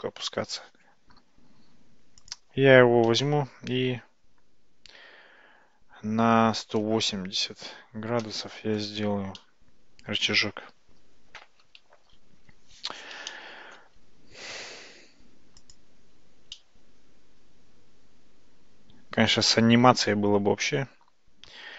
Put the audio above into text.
опускаться. Я его возьму и на 180 градусов я сделаю рычажок. Конечно, с анимацией было бы вообще